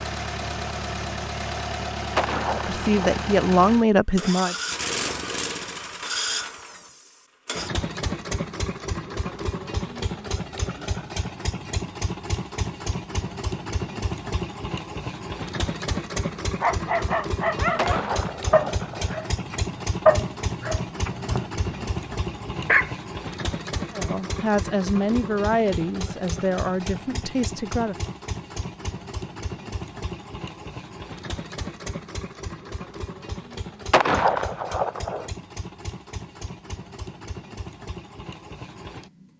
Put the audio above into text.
Perceived that he had long made up his mind. Has as many varieties as there are different tastes to gratify.